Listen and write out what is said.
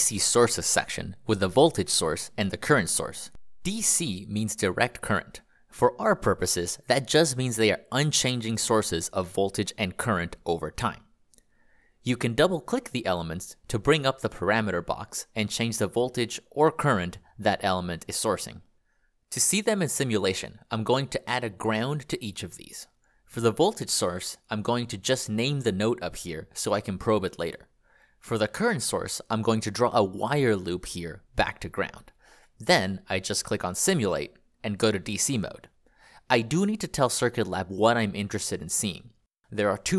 DC sources section with the voltage source and the current source. DC means direct current. For our purposes, that just means they are unchanging sources of voltage and current over time. You can double-click the elements to bring up the parameter box and change the voltage or current that element is sourcing. To see them in simulation, I'm going to add a ground to each of these. For the voltage source, I'm going to just name the node up here so I can probe it later. For the current source, I'm going to draw a wire loop here back to ground. Then I just click on Simulate and go to DC mode. I do need to tell CircuitLab what I'm interested in seeing. There are two